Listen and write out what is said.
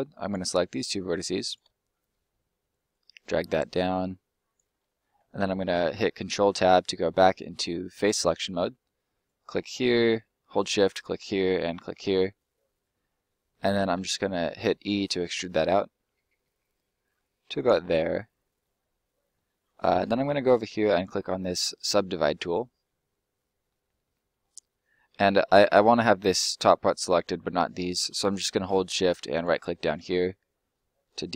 I'm going to select these two vertices, drag that down, and then I'm going to hit Control-Tab to go back into face selection mode. Click here, hold Shift, click here, and click here. And then I'm just going to hit E to extrude that out to go there. Then I'm going to go over here and click on this Subdivide tool. And I want to have this top part selected but not these, so I'm just going to hold Shift and right click down here